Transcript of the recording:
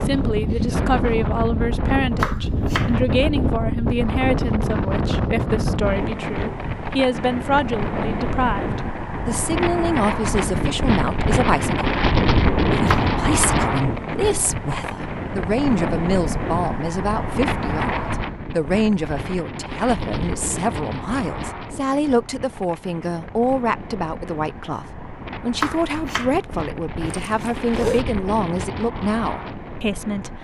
simply the discovery of Oliver's parentage, and regaining for him the inheritance of which, if this story be true, he has been fraudulently deprived. The signaling office's official mount is a bicycle. A bicycle in this weather? The range of a Mills bomb is about 50 yards. The range of a field telephone is several miles. Sally looked at the forefinger, all wrapped about with a white cloth, when she thought how dreadful it would be to have her finger big and long as it looked now. Casement,